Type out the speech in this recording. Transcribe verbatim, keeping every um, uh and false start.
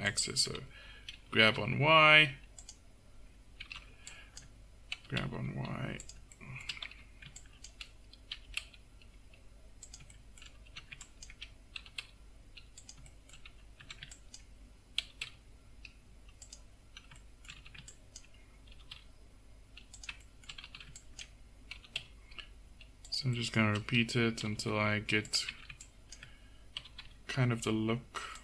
axis. So grab on Y, grab on Y, so I'm just going to repeat it until I get kind of the look